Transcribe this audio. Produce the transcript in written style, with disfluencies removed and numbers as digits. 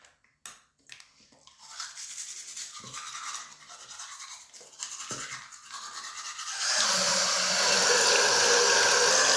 (no speech)